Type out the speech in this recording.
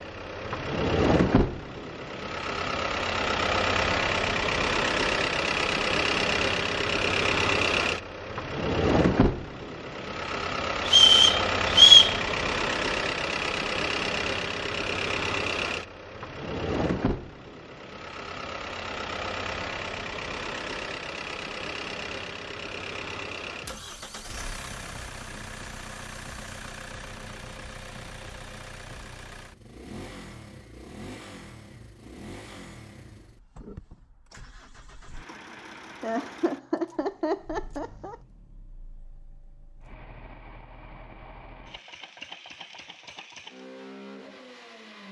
(no speech)